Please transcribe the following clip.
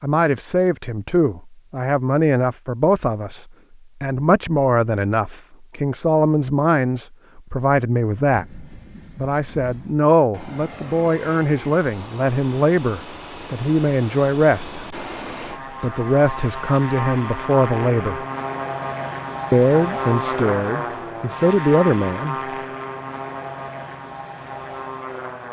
I might have saved him, too. I have money enough for both of us, and much more than enough. King Solomon's mines provided me with that. But I said, no, let the boy earn his living. Let him labor, that he may enjoy rest. But the rest has come to him before the labor. Stared and stared, and so did the other man.